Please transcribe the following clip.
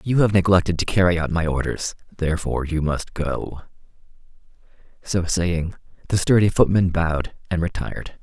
You have neglected to carry out my orders, therefore you must go." So saying, the sturdy footman bowed and retired.